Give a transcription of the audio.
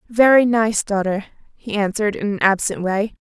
"Very nice, daughter," he answered in an absent way.